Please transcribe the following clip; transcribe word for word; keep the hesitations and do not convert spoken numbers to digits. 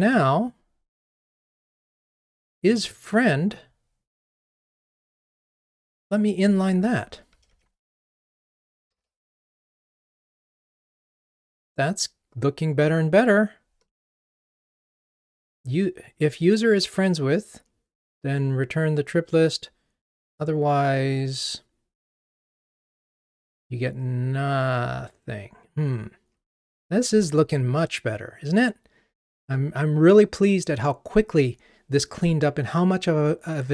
Now, is friend, let me inline that. That's looking better and better. You, if user is friends with, then return the trip list. Otherwise, you get nothing. Hmm. This is looking much better, isn't it? I'm, I'm really pleased at how quickly this cleaned up and how much of a, of